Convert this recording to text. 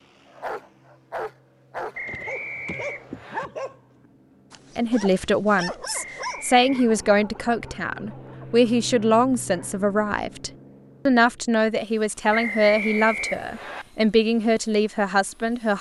and had left at once, saying he was going to Coketown, where he should long since have arrived. Enough to know that he was telling her he loved her, and begging her to leave her husband, her